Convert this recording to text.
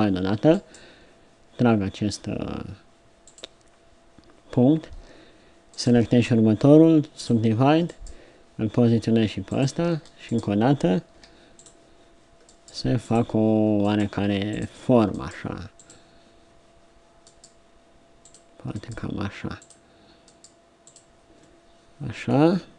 Fajna lata. Trag acest punct. Selectez și următorul, Subdivide. Îl poziționez și pe ăsta și încă o dată să fac o oarecare formă așa. Poate cam așa. Așa.